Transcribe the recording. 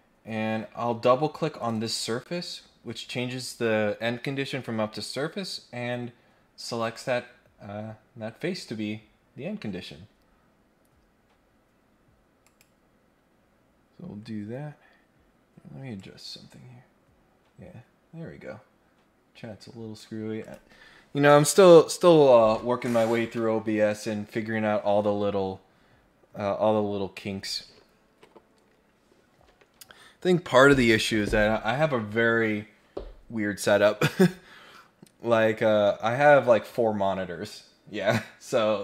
And I'll double click on this surface, which changes the end condition from up to surface and selects that face to be the end condition. So we'll do that. Let me adjust something here. Yeah, there we go. Chat's a little screwy. You know, I'm still working my way through OBS and figuring out all the little kinks. I think part of the issue is that I have a very weird setup. Like I have like 4 monitors. Yeah, so